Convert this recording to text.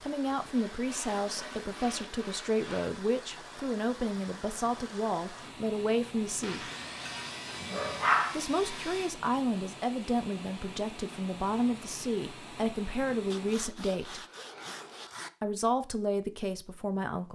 Coming out from the priest's house, the professor took a straight road, which, through an opening in the basaltic wall, led away from the sea. This most curious island has evidently been projected from the bottom of the sea at a comparatively recent date. I resolved to lay the case before my uncle.